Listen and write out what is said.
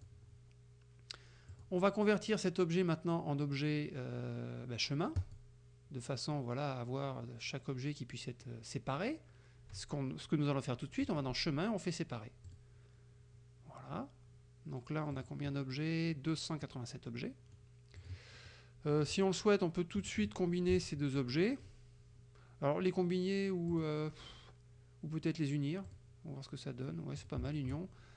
On va convertir cet objet maintenant en objet chemin, de façon voilà, à avoir chaque objet qui puisse être séparé. Ce que nous allons faire tout de suite, on va dans chemin, on fait séparer. Voilà. Donc là, on a combien d'objets? 287 objets. Si on le souhaite, on peut tout de suite combiner ces deux objets. Alors les combiner ou peut-être les unir. On va voir ce que ça donne. Ouais, c'est pas mal, union.